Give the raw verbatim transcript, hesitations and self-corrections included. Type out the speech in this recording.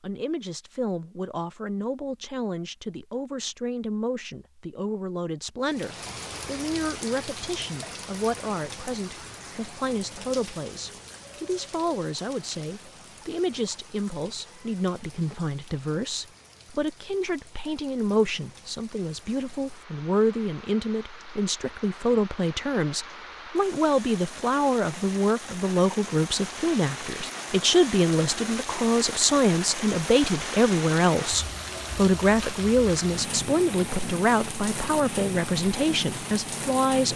an Imagist film would offer a noble challenge to the overstrained emotion, the overloaded splendor, the mere repetition of what are at present the finest photoplays. To these followers, I would say, the Imagist impulse need not be confined to verse, but a kindred painting in motion, something as beautiful and worthy and intimate in strictly photoplay terms, might well be the flower of the work of the local groups of film actors. It should be enlisted in the cause of science and abated everywhere else. Photographic realism is splendidly put to rout by powerful representation, as flies